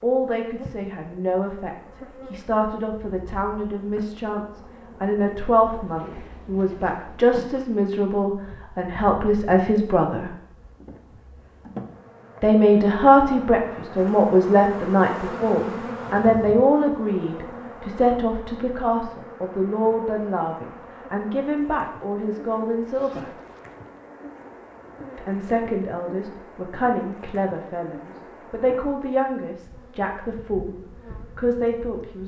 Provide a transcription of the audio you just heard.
All they could say had no effect. He started off for the Townland of Mischance, and in the 12th month he was back just as miserable and helpless as his brother. They made a hearty breakfast on what was left the night before, and then they all agreed to set off to the castle of the Lord Dunlavin, and give him back all his gold and silver. And second eldest were cunning, clever fellows, but they called the youngest Jack the Fool, because they thought he was